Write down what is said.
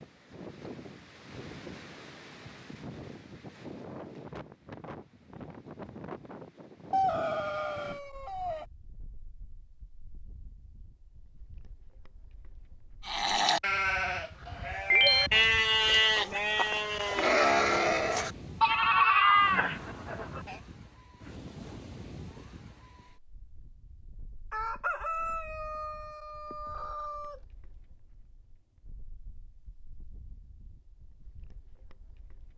(no speech)